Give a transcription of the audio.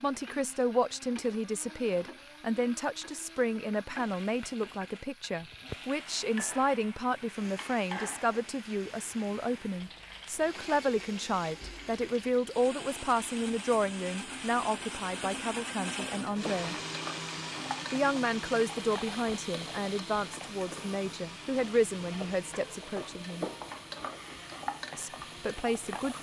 Monte Cristo watched him till he disappeared, and then touched a spring in a panel made to look like a picture, which, in sliding partly from the frame, discovered to view a small opening, so cleverly contrived that it revealed all that was passing in the drawing-room now occupied by Cavalcanti and Andrea. The young man closed the door behind him and advanced towards the Major, who had risen when he heard steps approaching him, but placed a good